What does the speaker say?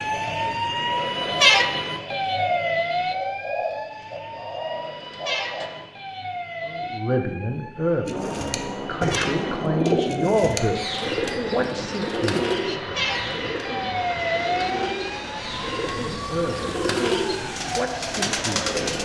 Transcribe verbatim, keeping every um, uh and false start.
Libyan Earth. Country claims your birth. What seek you? Earth. What seek you?